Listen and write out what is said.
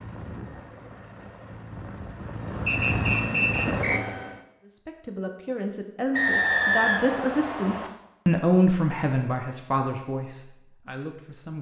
Respectable appearance at Elmhurst without this assistance. Owned from heaven by his Father's voice, I looked for some